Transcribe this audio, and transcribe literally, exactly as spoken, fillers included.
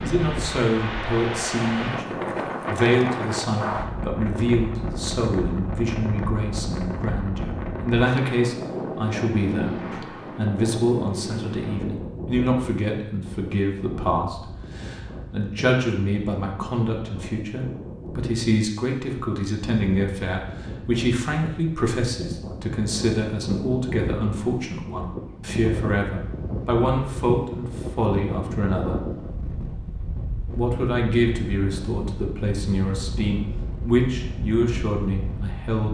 Is it not so, poet Siege? Veiled to the sight, but revealed to the soul in visionary grace and grandeur. In the latter case, I shall be there, and visible on Saturday evening. Will you not forget and forgive the past, and judge of me by my conduct in future? But he sees great difficulties attending the affair, which he frankly professes to consider as an altogether unfortunate one. Fear forever, by one fault and folly after another. What would I give to be restored to the place in your esteem, which, you assured me, I held